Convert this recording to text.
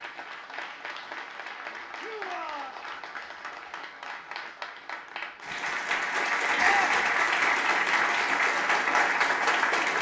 (no speech)